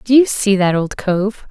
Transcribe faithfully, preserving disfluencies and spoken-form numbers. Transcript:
Do you see that old cove?